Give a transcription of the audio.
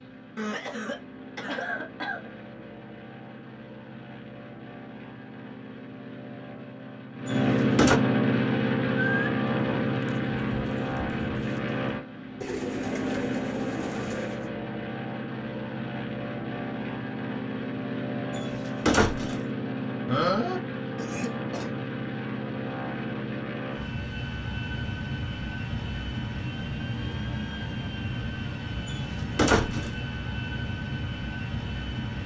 Huh?